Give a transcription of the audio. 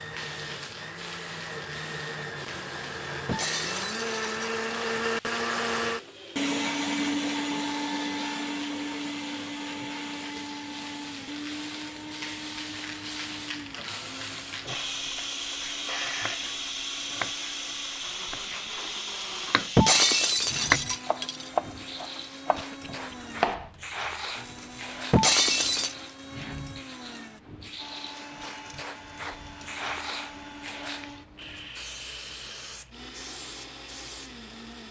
(no speech)